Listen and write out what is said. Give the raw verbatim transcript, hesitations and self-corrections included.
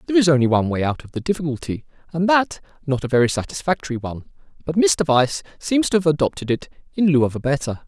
There is only one way out of the difficulty, and that not a very satisfactory one, but Mister Vyse seems to have adopted it in lieu of a better.